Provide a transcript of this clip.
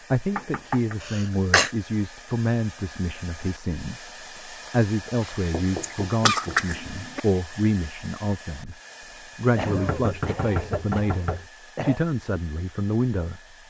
I think that here the same word is used for man's dismission of his sins, as is elsewhere used for God's dismission or remission of them. Gradually flushed the face of the maiden. She turned suddenly from the window.